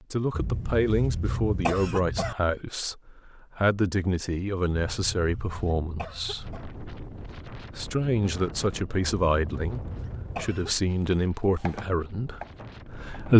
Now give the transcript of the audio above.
To look at the palings before the Albrights' house had the dignity of a necessary performance. Strange that such a piece of idling should have seemed an important errand,